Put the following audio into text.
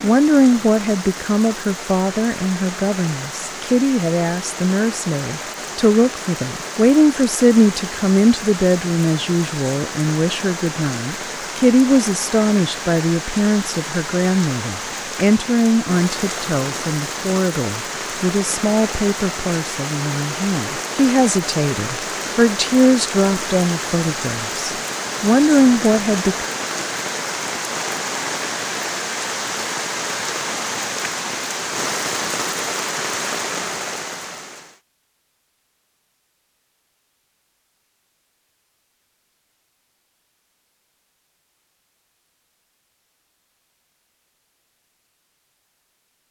Wondering what had become of her father and her governess, Kitty had asked the nursemaid to look for them. Waiting for Sydney to come into the bedroom as usual and wish her good night, Kitty was astonished by the appearance of her grandmother, entering on tiptoe from the corridor with a small paper parcel in her hand. She hesitated. Her tears dropped on the photographs. Wondering what had become